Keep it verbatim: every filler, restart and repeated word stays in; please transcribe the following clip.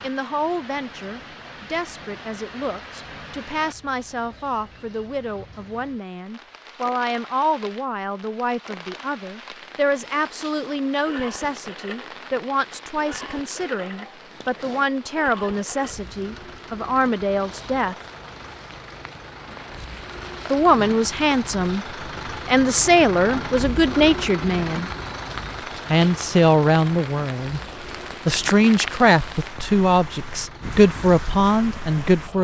in the whole venture, desperate as it looks, to pass myself off for the widow of one man, while I am all the while the wife of the other, there is absolutely no necessity that wants twice considering but the one terrible necessity of Armadale's death. The woman was handsome, and the sailor was a good-natured man. And sail round the world. A strange craft with two objects, good for a pond and good for